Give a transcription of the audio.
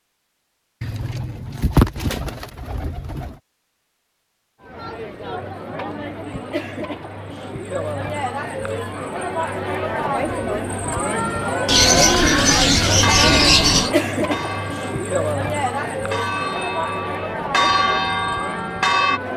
(no speech)